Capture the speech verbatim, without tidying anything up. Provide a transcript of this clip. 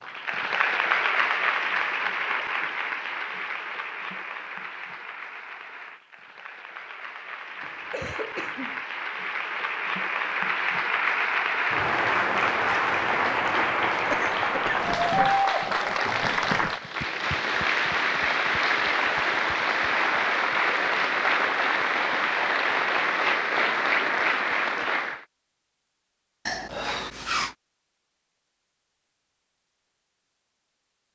(no speech)